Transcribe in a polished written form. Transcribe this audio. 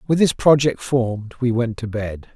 With this project formed, we went to bed.